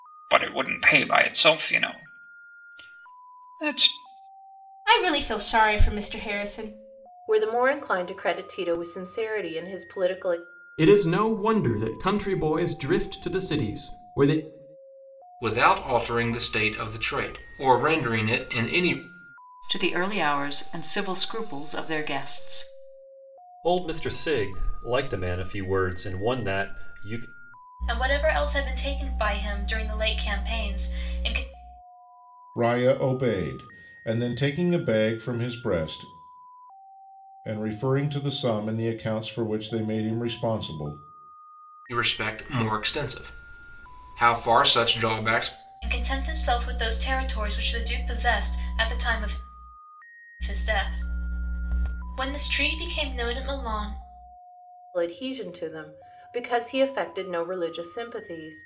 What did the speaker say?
But it wouldn't pay by itself, you know. I really feel sorry for Mr. Harrison. Were the more inclined to credit Tito with sincerity in his political... It is no wonder that country boys drift to the cities, where they... Without altering the state of the trade, or rendering it in any... to the early hours and civil scruples of their guests. Old Mr. Sigg liked a man of few words, and one that you... And whatever else had been taken by him during the late campaigns... Raya obeyed, and then taking a bag from his breast, and referring to the sum in the accounts for which they made him responsible, in respect more extensive. How far such drawbacks... And content himself with those territories which the Duke possessed at the time of his death. When this treaty became known at Milan... adhesion to them, because he affected no religious sympathies.